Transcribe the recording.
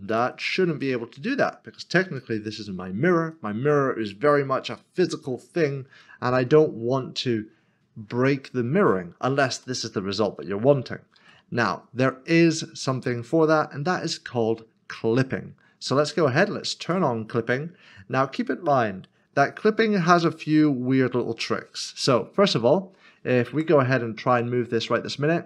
that shouldn't be able to do that, because technically this is my mirror. My mirror is very much a physical thing, and I don't want to break the mirroring unless this is the result that you're wanting. Now, there is something for that, and that is called clipping. So let's go ahead, let's turn on clipping. Now keep in mind that clipping has a few weird little tricks. So first of all, if we go ahead and try and move this right this minute,